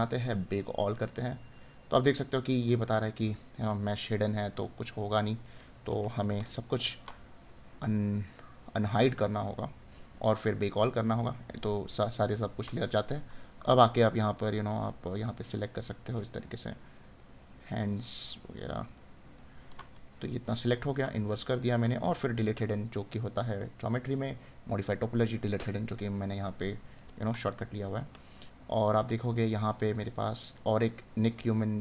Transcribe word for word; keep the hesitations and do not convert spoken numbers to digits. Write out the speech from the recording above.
आते हैं, बे को ऑल करते हैं तो आप देख सकते हो कि ये बता रहा है कि मैश हिडन है तो कुछ होगा नहीं, तो हमें सब कुछ अन अनहाइड करना होगा और फिर बे कॉल करना होगा। तो सा, सारे सब कुछ ले जाते हैं। अब आके आप यहाँ पर यू नो आप यहाँ पे सिलेक्ट कर सकते हो इस तरीके से हैंड्स वगैरह, तो ये इतना सिलेक्ट हो गया, इन्वर्स कर दिया मैंने। और फिर डिलीट हिडन जो कि होता है ज्योमेट्री में, मॉडिफाइड टोपोलॉजी डिलीट हिडन जो कि मैंने यहाँ पे यू नो शॉर्टकट लिया हुआ है। और आप देखोगे यहाँ पे मेरे पास और एक निक ह्यूमन